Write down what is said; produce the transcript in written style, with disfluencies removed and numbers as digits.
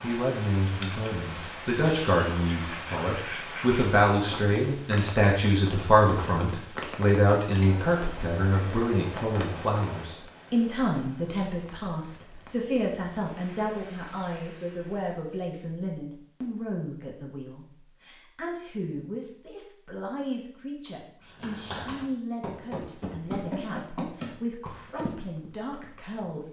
He led me into the garden—the Dutch garden you call it—with a balustrade, and statues at the farther front, laid out in a carpet pattern of brilliant coloured flowers. In time the tempest passed. Sophia sat up and dabbled her eyes with a web of lace and linen. Rogue at the wheel. And who was this blithe creature, in shiny leather coat and leather cap, with crumpling dark curls